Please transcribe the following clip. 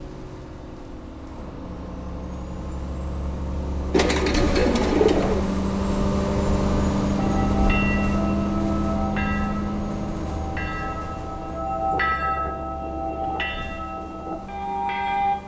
(no speech)